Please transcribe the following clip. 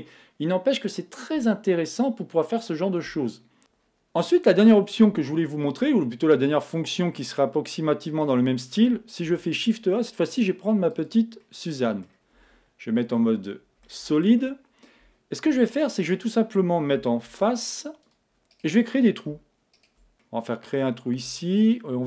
Il n'empêche que c'est très intéressant pour pouvoir faire ce genre de choses. Ensuite, la dernière option que je voulais vous montrer, ou plutôt la dernière fonction qui sera approximativement dans le même style, si je fais Shift A, cette fois-ci, je vais prendre ma petite Suzanne. Je vais mettre en mode solide. Et ce que je vais faire, c'est que je vais tout simplement mettre en face et je vais créer des trous. On va faire créer un trou ici.